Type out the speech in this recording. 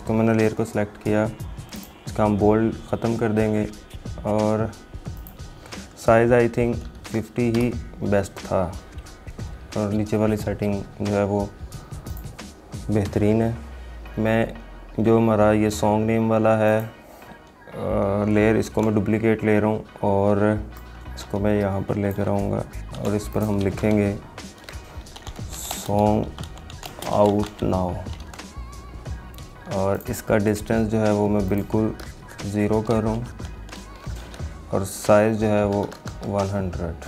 तो मैंने लेयर को सिलेक्ट किया, इसका हम बोल्ड ख़त्म कर देंगे और size I think 50 he best था और नीचे वाली सेटिंग जो है वो बेहतरीन है। मैं जो हमारा ये सॉन्ग नेम वाला है लेयर, इसको मैं डुप्लीकेट ले रहा हूँ और इसको मैं यहाँ पर लेकर आऊँगा और इस पर हम लिखेंगे सॉन्ग आउट नाउ और इसका डिस्टेंस जो है वो मैं बिल्कुल 0 कर रहा हूँ और साइज़ जो है वो 100।